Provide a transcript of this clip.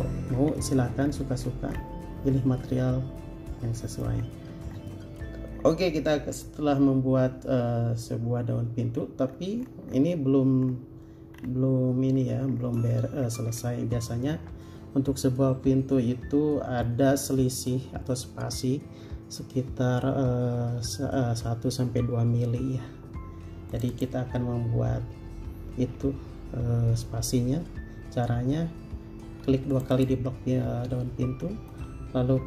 Mau silahkan suka-suka pilih material yang sesuai. Oke, kita setelah membuat sebuah daun pintu, tapi ini belum selesai. Biasanya untuk sebuah pintu itu ada selisih atau spasi sekitar 1-2 mili ya. Jadi kita akan membuat itu spasinya. Caranya klik 2 kali di blok daun pintu, lalu